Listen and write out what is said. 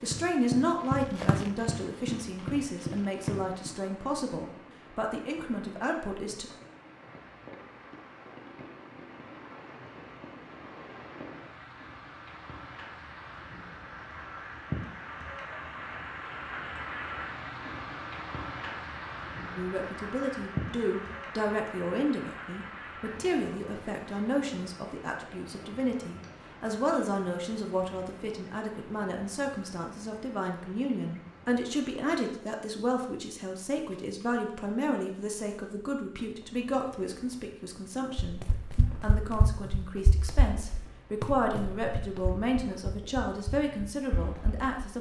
The strain is not lightened as industrial efficiency increases and makes a lighter strain possible, but the increment of output is reputability do, directly or indirectly, materially affect our notions of the attributes of divinity, as well as our notions of what are the fit and adequate manner and circumstances of divine communion. And it should be added that this wealth which is held sacred is valued primarily for the sake of the good repute to be got through its conspicuous consumption, and the consequent increased expense required in the reputable maintenance of a child is very considerable and acts as a